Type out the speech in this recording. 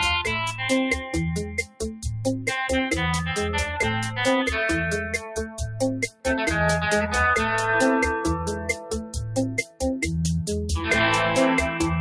(no speech)